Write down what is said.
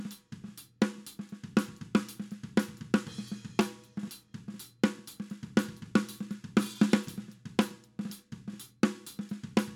(no speech)